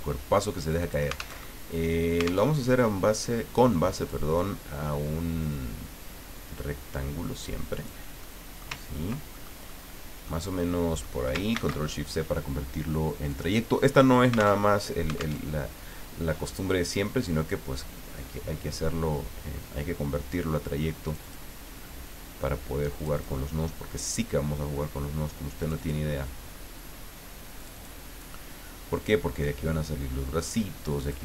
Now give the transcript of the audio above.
cuerpazo que se deja caer. Lo vamos a hacer con base a un rectángulo siempre. Así. Más o menos por ahí. Control Shift C para convertirlo en trayecto. Esta no es nada más la costumbre de siempre, sino que pues hay que hacerlo, hay que convertirlo a trayecto para poder jugar con los nodos, porque sí que vamos a jugar con los nodos, como usted no tiene idea. ¿Por qué? Porque de aquí van a salir los bracitos, de aquí